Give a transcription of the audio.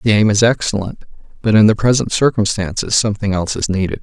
The aim is excellent, but in the present circumstances, something else is needed.